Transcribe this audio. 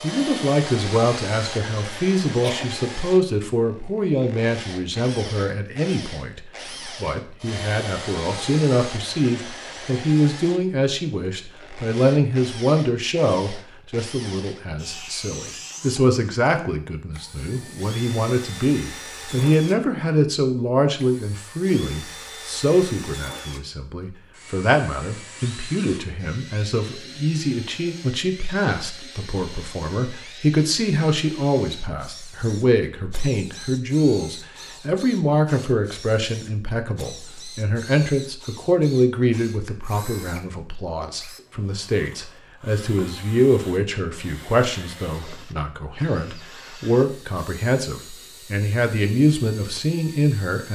He would have liked as well to ask her how feasible she supposed it for a poor young man to resemble her at any point, but he had, after all, soon enough perceived that he was doing as she wished by letting his wonder show just a little as silly. This was exactly, goodness knew, what he wanted to be, but he had never had it so largely and freely, so supernaturally simply, for that matter, imputed to him as of easy achievement. When she passed, the poor performer, he could see how she always passed, her wig, her paint, her jewels, every mark of her expression impeccable, and her entrance accordingly greeted with the proper round of applause from the States, as to his view of which her few questions, though not coherent, were comprehensive, and he had the amusement of seeing in her